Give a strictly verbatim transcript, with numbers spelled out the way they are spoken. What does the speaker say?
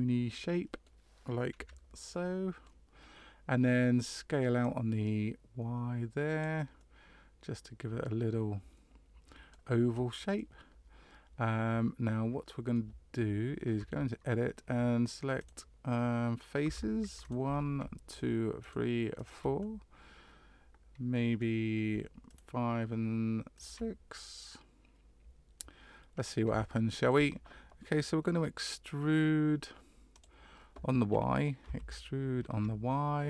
shape like so, and then scale out on the Y there just to give it a little oval shape. Um, now what we're going to do is go into edit and select um, faces, one, two, three, four, maybe five and six. Let's see what happens, shall we? Okay, so we're going to extrude on the Y, extrude on the Y,